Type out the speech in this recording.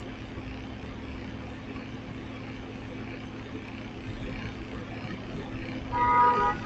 (no speech)